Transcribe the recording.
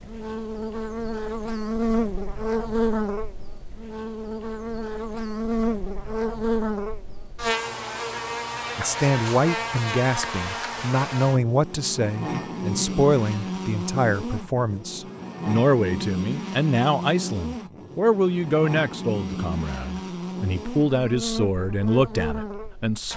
and stand white and gasping, not knowing what to say, and spoiling the entire performance. Norway to me, and now Iceland. Where will you go next, old comrade? And he pulled out his sword and looked at it, and